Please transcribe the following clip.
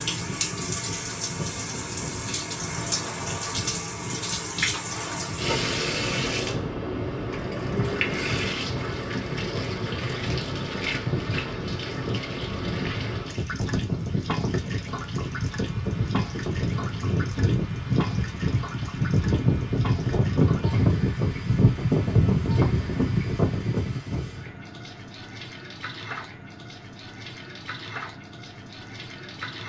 (no speech)